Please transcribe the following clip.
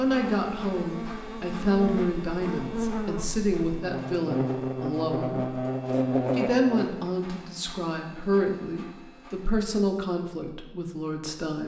When I got home, I found her in diamonds and sitting with that villain alone." He then went on to describe hurriedly the personal conflict with Lord Steyne.